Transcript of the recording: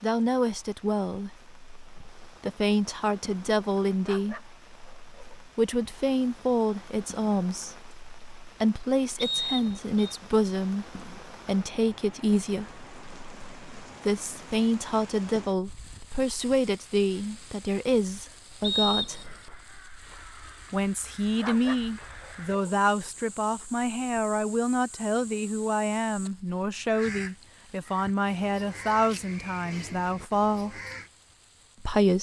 thou knowest it well, the faint-hearted devil in thee, which would fain fold its arms, and place its hand in its bosom, and take it easier. This faint-hearted devil persuaded thee that there is a God. Whence heed me, though thou strip off my hair, I will not tell thee who I am, nor show thee, if on my head 1,000 times thou fall. Pious